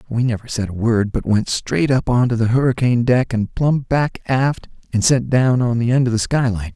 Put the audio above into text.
We never said a word, but went straight up onto the hurricane deck and plumb back aft and sat down on the end of the skylight.